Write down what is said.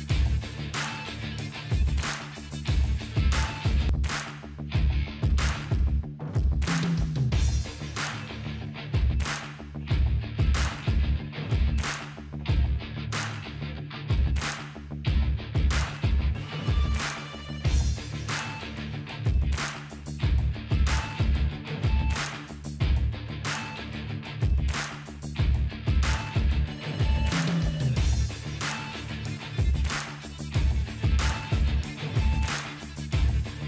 (no speech)